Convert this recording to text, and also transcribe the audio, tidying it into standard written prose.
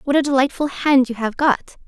What a delightful hand you have got.